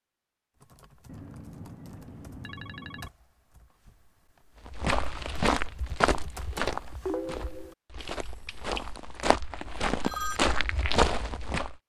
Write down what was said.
(no speech)